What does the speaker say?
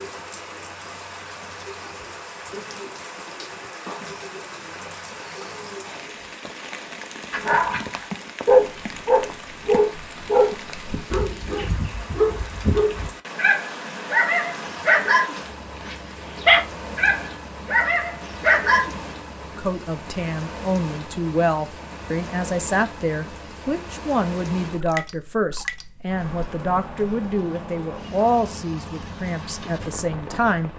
Coat of tan only too well. As I sat there, which one would need the doctor first, and what the doctor would do if they were all seized with cramps at the same time,